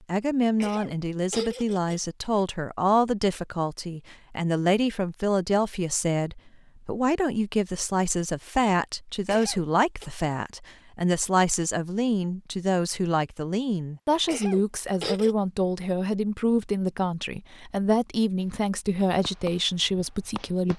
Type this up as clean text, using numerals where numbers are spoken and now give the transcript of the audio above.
Agamemnon and Elizabeth Eliza told her all the difficulty, and the lady from Philadelphia said, "But why don't you give the slices of fat to those who like the fat, and the slices of lean to those who like the lean?" Dasha's looks, as everyone told her, had improved in the country, and that evening, thanks to her agitation, she was particularly